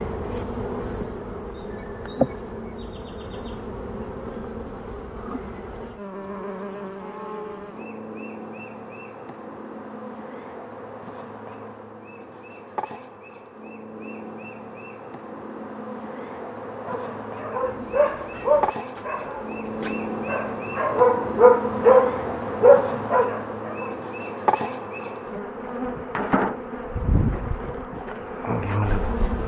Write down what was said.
Gimana